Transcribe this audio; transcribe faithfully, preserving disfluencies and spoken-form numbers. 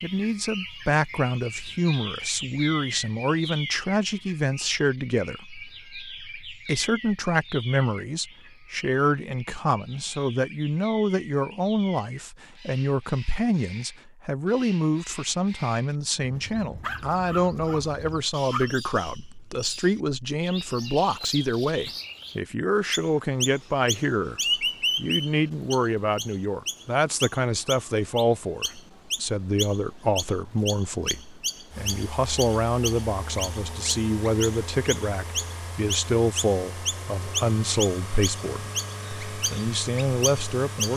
It needs a background of humorous, wearisome, or even tragic events shared together. A certain tract of memories shared in common so that you know that your own life and your companions have really moved for some time in the same channel. I don't know as I ever saw a bigger crowd. The street was jammed for blocks either way. If your show can get by here, you needn't worry about New York. That's the kind of stuff they fall for, said the other author mournfully. And you hustle around to the box office to see whether the ticket rack is still full of unsold pasteboard. Then you stand in the left stirrup and work